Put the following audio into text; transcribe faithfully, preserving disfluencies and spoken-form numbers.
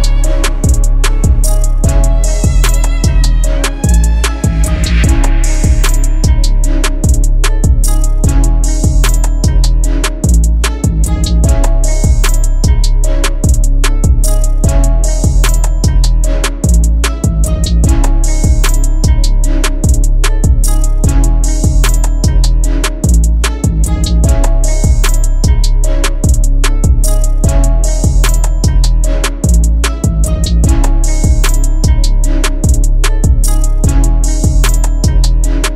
(no speech)